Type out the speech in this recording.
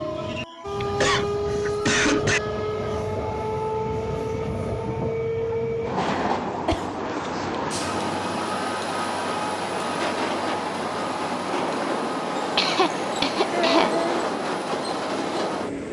(no speech)